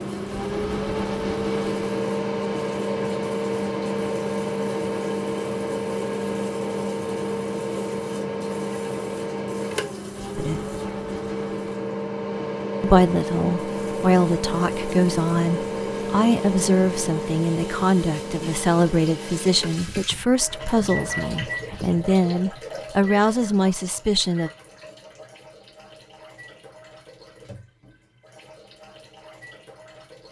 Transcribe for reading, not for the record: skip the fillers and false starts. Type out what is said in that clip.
By little, while the talk goes on, I observe something in the conduct of the celebrated physician which first puzzles me, and then arouses my suspicion of